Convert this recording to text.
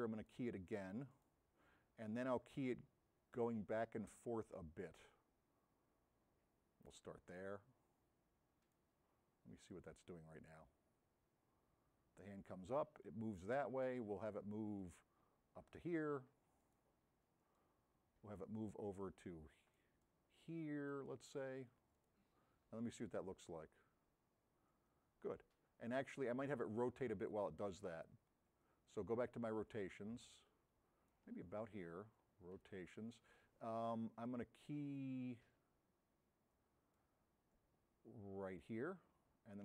I'm going to key it again, and then I'll key it going back and forth a bit. We'll start there. Let me see what that's doing right now. The hand comes up, it moves that way. We'll have it move up to here. We'll have it move over to here, let's say. Now let me see what that looks like. Good. And actually, I might have it rotate a bit while it does that. So go back to my rotations, maybe about here, rotations. I'm going to key right here.